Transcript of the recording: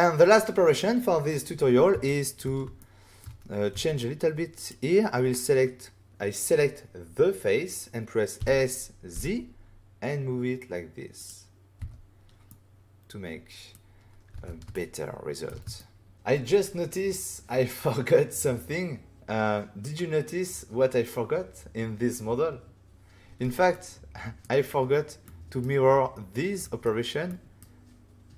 And the last operation for this tutorial is to change a little bit here. I select the face and press SZ and move it like this to make a better result. I just noticed I forgot something. Did you notice what I forgot in this model? In fact, I forgot to mirror this operation